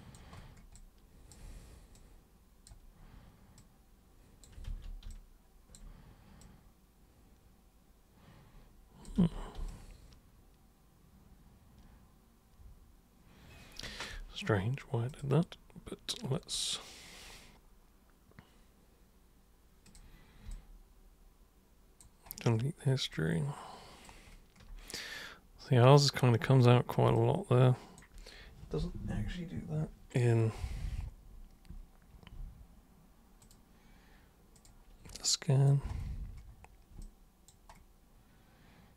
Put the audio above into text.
Strange why I did that, but let's... delete the history. See, ours kind of comes out quite a lot there. It doesn't actually do that in the scan.